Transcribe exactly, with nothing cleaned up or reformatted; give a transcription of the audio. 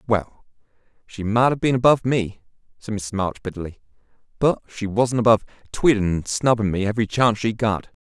Well, she might have been above me, said Missus March bitterly, but she wasn't above tweeting and snubbing me every chance she got.